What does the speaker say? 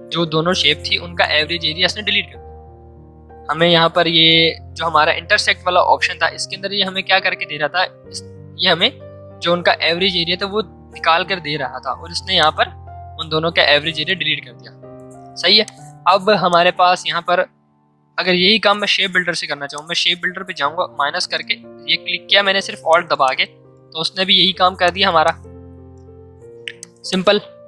जो दोनों शेप थी उनका एवरेज एरिया इसने डिलीट कर दिया। हमें यहाँ पर ये जो हमारा इंटरसेक्ट वाला ऑप्शन था इसके अंदर ये हमें क्या करके दे रहा था, ये हमें जो उनका एवरेज एरिया था वो निकाल कर दे रहा था और इसने यहाँ पर उन दोनों का एवरेज एरिया डिलीट कर दिया। सही है। अब हमारे पास यहाँ पर अगर यही काम मैं शेप बिल्डर से करना चाहूँ, मैं शेप बिल्डर पे जाऊँगा, माइनस करके ये क्लिक किया मैंने सिर्फ ऑल्ट दबा के, तो उसने भी यही काम कर दिया हमारा। सिंपल।